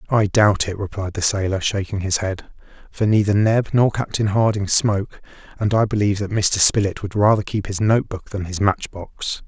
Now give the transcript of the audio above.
"I doubt it," replied the sailor, shaking his head, "for neither Neb nor Captain Harding smoke, and I believe that Mr. Spilett would rather keep his notebook than his matchbox."